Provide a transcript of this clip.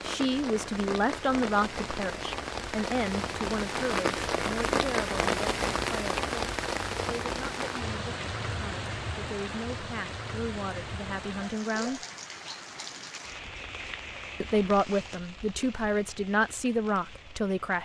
She was to be left on the rock to perish, an end to one of her race more terrible than death by fire. They did not let me know that there was no path through water to the happy hunting ground that they brought with them. The two pirates did not see the rock till they crashed.